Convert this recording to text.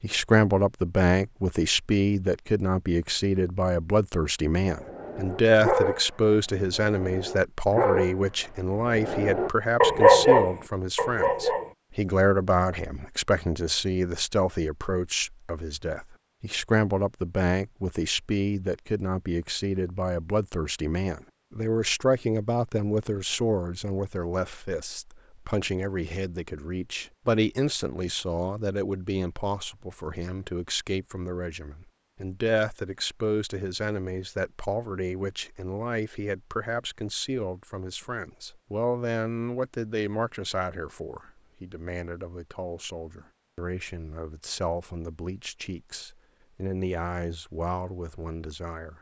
He scrambled up the bank with a speed that could not be exceeded by a bloodthirsty man. And death had exposed to his enemies that poverty which in life he had perhaps concealed from his friends. He glared about him, expecting to see the stealthy approach of his death. He scrambled up the bank with a speed that could not be exceeded by a bloodthirsty man. They were striking about them with their swords and with their left fists, punching every head they could reach. But he instantly saw that it would be impossible for him to escape from the regiment. And death had exposed to his enemies that poverty which in life he had perhaps concealed from his friends. "Well, then, what did they march us out here for?" he demanded of a tall soldier. The duration of itself on the bleached cheeks, and in the eyes wild with one desire.